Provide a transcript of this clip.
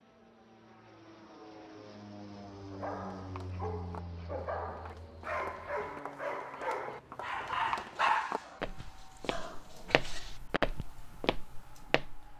(no speech)